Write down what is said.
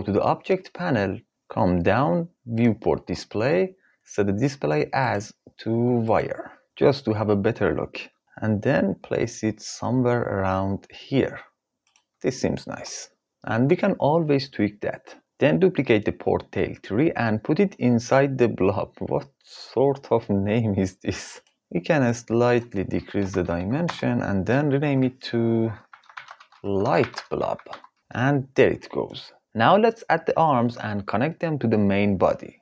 to the object panel, come down, viewport display, set the display as to wire, just to have a better look, and then place it somewhere around here. This seems nice, and we can always tweak that. Then duplicate the port tail tree and put it inside the blob. What sort of name is this? We can slightly decrease the dimension and then rename it to light blob. And there it goes. Now let's add the arms and connect them to the main body.